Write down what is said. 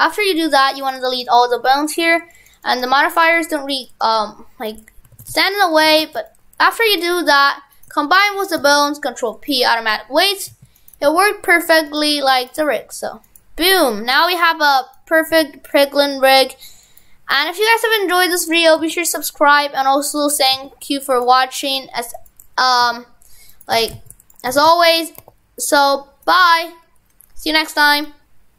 after you do that, you want to delete all the bones here, and the modifiers don't really stand in the way. But after you do that, combine with the bones, Control P, automatic weights. It worked perfectly like the rig. So boom, now we have a perfect Piglin rig. And if you guys have enjoyed this video, be sure to subscribe, and also thank you for watching as always. So bye, see you next time.